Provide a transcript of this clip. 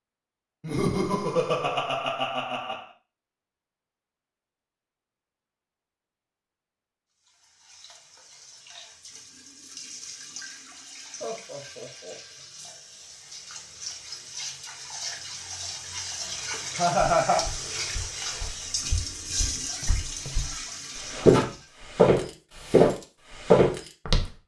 (no speech)